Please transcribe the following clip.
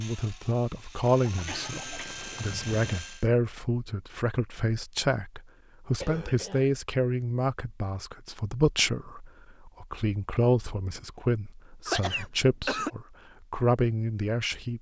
would have thought of calling him so, this ragged, barefooted, freckled-faced Jack, who spent his days carrying market baskets for the butcher, or clean clothes for Mrs. Quinn, selling chips, or grubbing in the ash heap